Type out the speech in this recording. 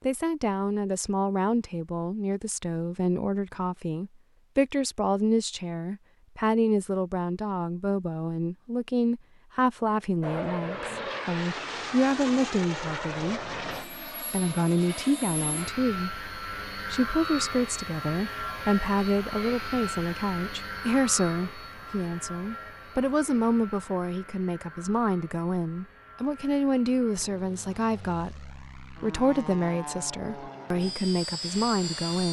They sat down at a small round table near the stove and ordered coffee. Victor sprawled in his chair, patting his little brown dog, Bobo, and looking half-laughingly at Max. You haven't looked at me properly. And I've got a new tea gown on, too. She pulled her skirts together and patted a little place on the couch. Here, sir, he answered. But it was a moment before he could make up his mind to go in. And what can anyone do with servants like I've got? Retorted the married sister, or he could make up his mind to go in.